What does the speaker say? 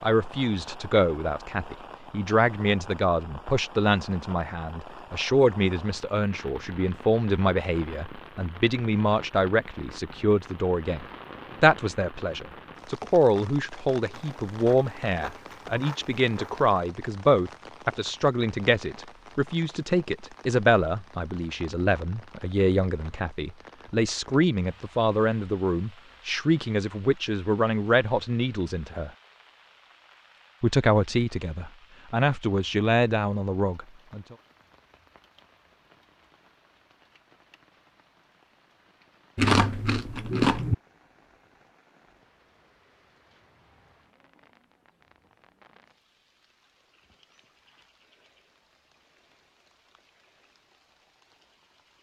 I refused to go without Cathy. He dragged me into the garden, pushed the lantern into my hand, assured me that Mr. Earnshaw should be informed of my behaviour, and bidding me march directly, secured the door again. That was their pleasure, to quarrel who should hold a heap of warm hair, and each begin to cry because both, after struggling to get it, refused to take it. Isabella, I believe she is 11, a year younger than Cathy, lay screaming at the farther end of the room, shrieking as if witches were running red-hot needles into her. We took our tea together, and afterwards she lay down on the rug until...